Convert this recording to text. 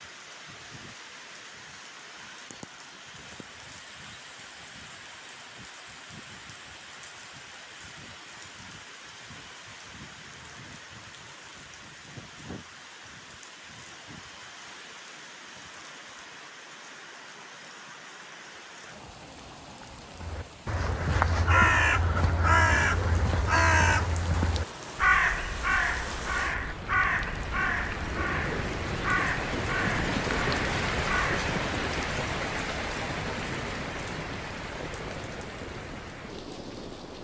(no speech)